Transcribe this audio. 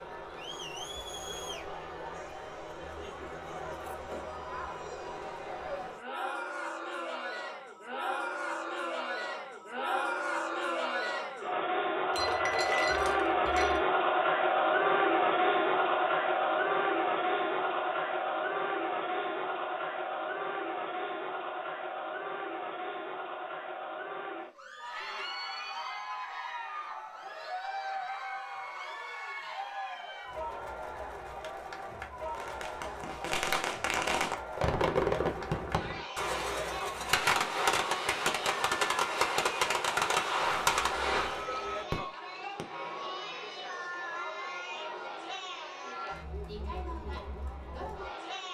(no speech)